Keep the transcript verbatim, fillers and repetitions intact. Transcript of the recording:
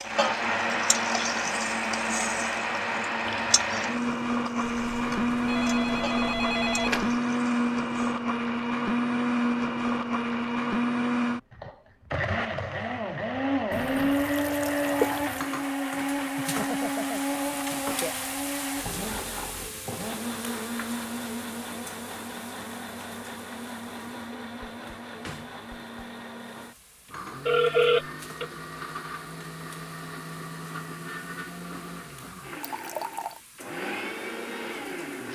(no speech)